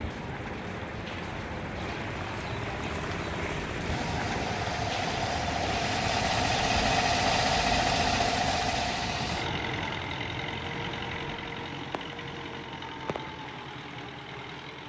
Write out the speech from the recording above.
(no speech)